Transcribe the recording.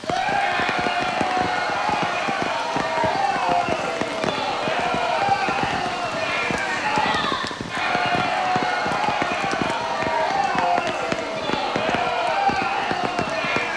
(no speech)